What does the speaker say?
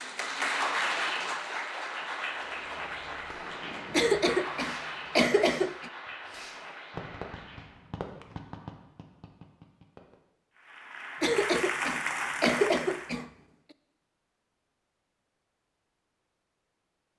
(no speech)